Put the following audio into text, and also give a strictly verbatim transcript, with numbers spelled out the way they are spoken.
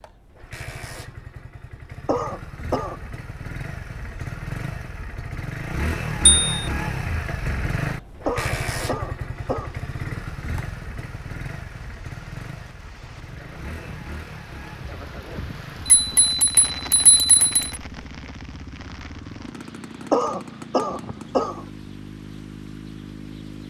(no speech)